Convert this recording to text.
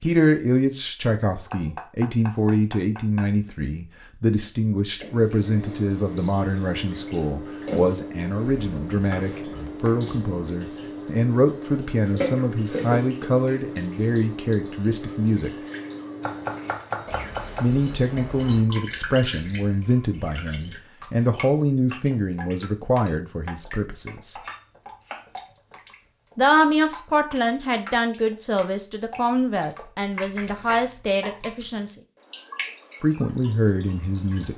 Peter Ilyich Tchaikovsky, 1840 to 1893, the distinguished representative of the modern Russian school, was an original, dramatic, fertile composer, and wrote for the piano some of his highly colored and very characteristic music. Many technical means of expression were invented by him, and a wholly new fingering was required for his purposes. The Army of Scotland had done good service to the Commonwealth and was in the highest state of efficiency. Frequently heard in his music